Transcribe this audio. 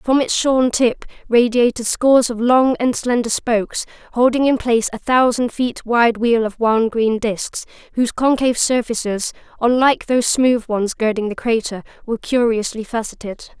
From its shorn tip radiated scores of long and slender spokes, holding in place a 1,000-feet-wide wheel of wound green discs, whose concave surfaces, unlike those smooth ones girding the crater, were curiously faceted.